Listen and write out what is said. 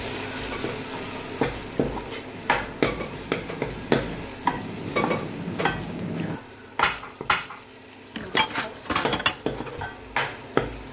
(no speech)